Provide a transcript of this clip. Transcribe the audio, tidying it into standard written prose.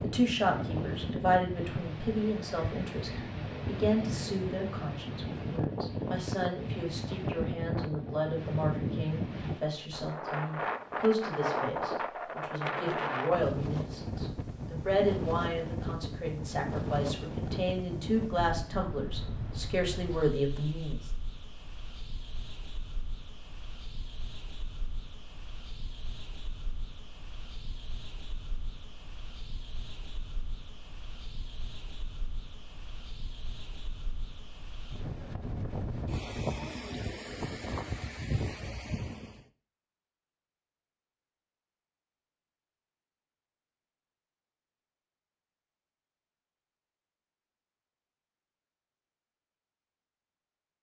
The two shopkeepers, divided between pity and self interest, began to soothe their conscience with words. "My son, if you have steeped your hands in the blood of the martyr king, and confessed yourself to me, toast to this vase, which was a gift of royal munificence." The bread and wine of the consecrated sacrifice were contained in 2 glass tumblers, scarcely worthy of the means.